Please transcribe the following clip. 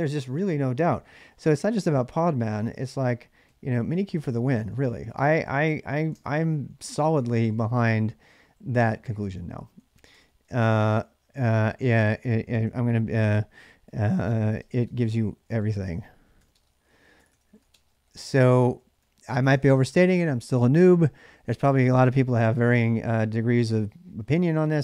There's just really no doubt. So it's not just about Podman. It's like, Minikube for the win, really. I'm solidly behind that conclusion now. I'm going to, it gives you everything. So I might be overstating it. I'm still a noob. There's probably a lot of people that have varying degrees of opinion on this.